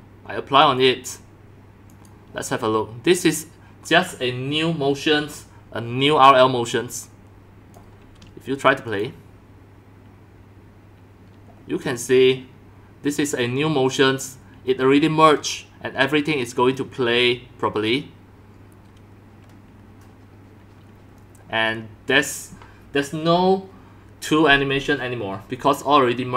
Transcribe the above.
I apply on it. Let's have a look. This is just a new motions, a new RL motions. If you try to play, you can see this is a new motions. It already merged and everything is going to play properly. And there's no 2 animation anymore because already merged.